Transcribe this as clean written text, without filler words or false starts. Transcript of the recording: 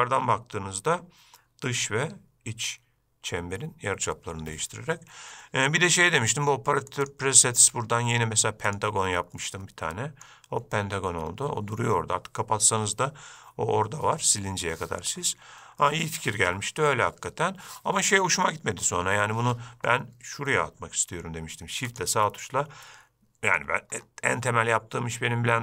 Yukarıdan baktığınızda dış ve iç çemberin yarıçaplarını değiştirerek. Bir de şey demiştim, bu operatör presets buradan yeni mesela pentagon yapmıştım bir tane. O pentagon oldu. O duruyor orada. Artık kapatsanız da o orada var silinceye kadar siz. İyi fikir gelmişti öyle hakikaten. Ama şey hoşuma gitmedi sonra. Yani bunu ben şuraya atmak istiyorum demiştim. Shift'le sağ tuşla. Yani ben en temel yaptığım iş benim